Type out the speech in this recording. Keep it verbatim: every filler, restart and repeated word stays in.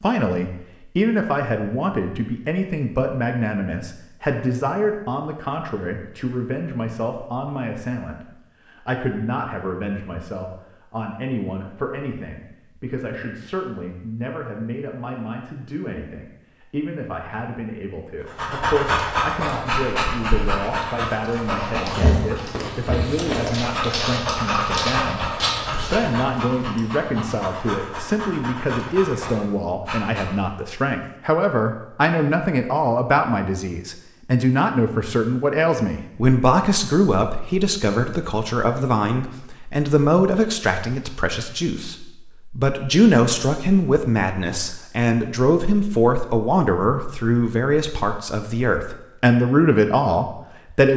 Finally, even if I had wanted to be anything but magnanimous, had desired, on the contrary, to revenge myself on my assailant, I could not have revenged myself on any one for anything, because I should certainly never have made up my mind to do anything, even if I had been able to. Of course, I cannot break through the wall by battering my head against it if I really have not the strength to knock it down. But I am not going to be reconciled to it simply because it is a stone wall and I have not the strength. However, I know nothing at all about my disease, and do not know for certain what ails me. When Bacchus grew up, he discovered the culture of the vine and the mode of extracting its precious juice. But Juno struck him with madness, and drove him forth a wanderer through various parts of the earth. And the root of it all, that it